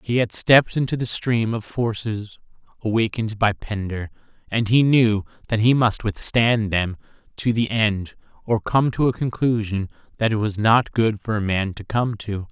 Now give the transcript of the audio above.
He had stepped into the stream of forces awakened by Pender, and he knew that he must withstand them to the end, or come to a conclusion that it was not good for a man to come to.